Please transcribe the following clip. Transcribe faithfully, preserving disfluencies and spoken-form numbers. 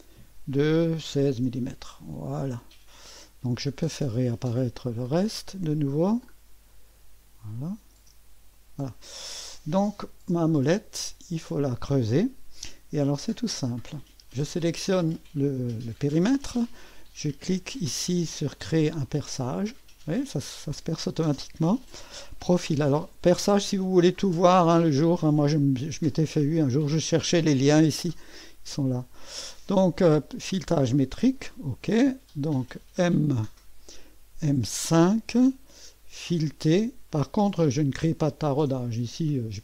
de seize millimètres. Voilà. Donc je peux faire réapparaître le reste de nouveau. Voilà. Voilà. Donc ma molette, il faut la creuser. Et alors c'est tout simple. Je sélectionne le, le périmètre. Je clique ici sur créer un perçage. Oui, ça, ça se perce automatiquement. Profil. Alors, perçage, si vous voulez tout voir, hein, le jour, hein, moi je, je m'étais fait eu un jour, je cherchais les liens ici, ils sont là. Donc, euh, filetage métrique, ok. Donc, M, M cinq, fileté. Par contre, je ne crée pas de taraudage. Ici, euh, j'ai